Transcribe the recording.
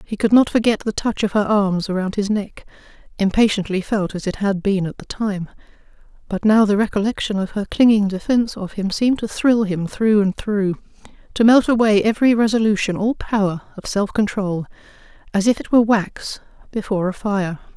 He could not forget the touch of her arms around his neck, impatiently felt as it had been at the time. But now the recollection of her clinging defence of him seemed to thrill him through and through, to melt away every resolution, all power of self-control, as if it were wax before a fire.